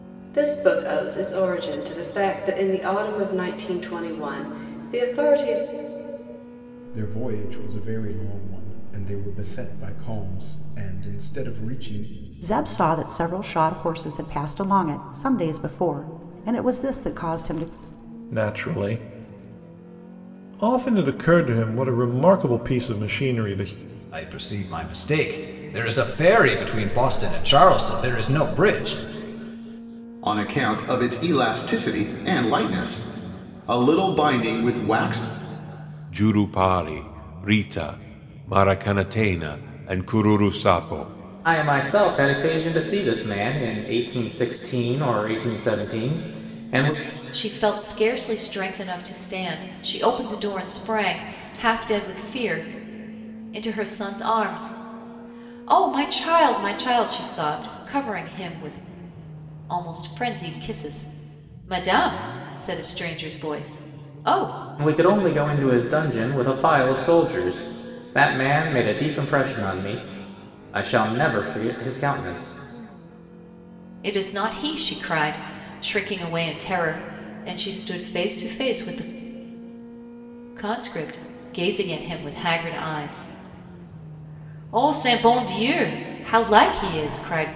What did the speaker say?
This book owes its origin to the fact that in the autumn of 1921, the authorities... Their voyage was a very long one, and they were beset by calms, and instead of reaching... Zeb saw that several shod horses had passed along it some days before, and it was this that caused him to... Naturally. Often it occurred to him what a remarkable piece of machinery the... I perceive my mistake. There is a ferry between Boston and Charleston. There is no bridge. On account of its elasticity and lightness. A little binding with wax... Jurupari, Rita, Maracanatena, and Kururusapo. I myself had occasion to see this man in 1816 or 1817, and... She felt scarcely strength enough to stand. She opened the door and sprang, half dead with fear, into her son's arms. "Oh, my child," she sobbed, covering him with almost frenzied kisses. "Madame," said a stranger's voice. "Oh." We could only go into his dungeon with a file of soldiers. That man made a deep impression on me. I shall never forget his countenance. "It is not he," she cried, shrinking away in terror, and she stood face to face with the conscript, gazing at him with haggard eyes. "Oh, Saint Bon Dieu! How like he is!" cried